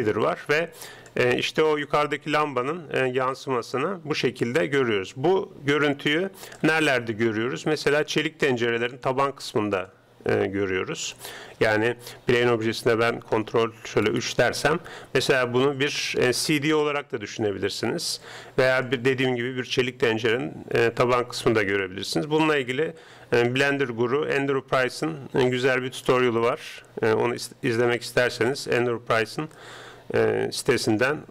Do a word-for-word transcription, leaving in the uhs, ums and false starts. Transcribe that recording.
var ve e, işte o yukarıdaki lambanın e, yansımasını bu şekilde görüyoruz. Bu görüntüyü nerelerde görüyoruz? Mesela çelik tencerelerin taban kısmında e, görüyoruz. Yani plane objesine ben kontrol şöyle üç dersem mesela bunu bir e, C D olarak da düşünebilirsiniz. Veya bir dediğim gibi bir çelik tencerenin e, taban kısmında görebilirsiniz. Bununla ilgili e, Blender Guru Andrew Price'ın e, güzel bir tutorial'ı var. E, onu izlemek isterseniz Andrew Price'ın e, sitesinden